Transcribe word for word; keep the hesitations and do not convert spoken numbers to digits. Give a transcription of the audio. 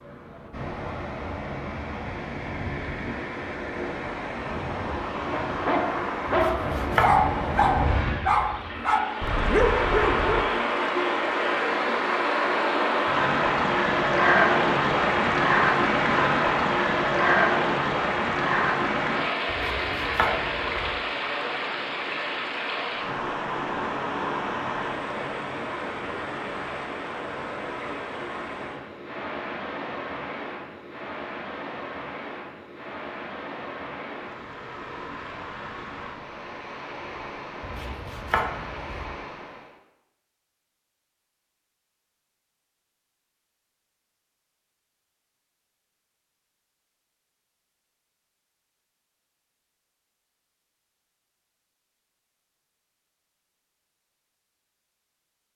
(no speech)